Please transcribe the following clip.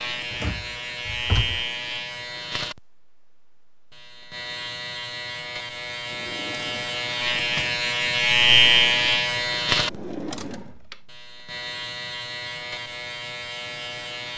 (no speech)